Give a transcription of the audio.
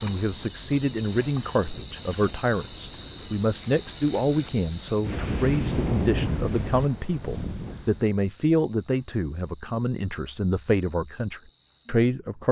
When we have succeeded in ridding Carthage of her tyrants, we must next do all we can so to raise the condition of the common people that they may feel that they too have a common interest in the fate of our country. The trade of